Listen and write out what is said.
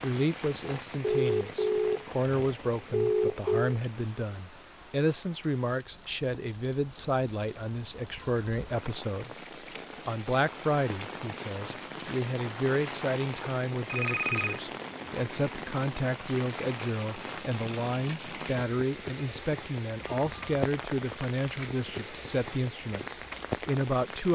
Relief was instantaneous. The corner was broken, but the harm had been done. Innocent's remarks shed a vivid sidelight on this extraordinary episode. "On Black Friday," he says, "we had a very exciting time with the indicators. We had set the contact wheels at 0, and the line, battery, and inspecting men all scattered through the financial district to set the instruments. In about 2